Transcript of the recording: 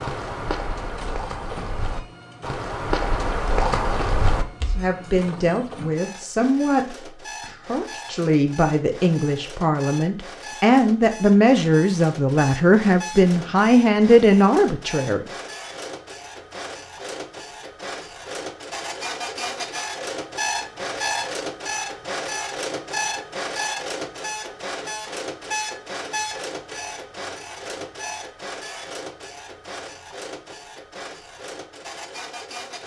have been dealt with somewhat harshly by the English Parliament, and that the measures of the latter have been high-handed and arbitrary.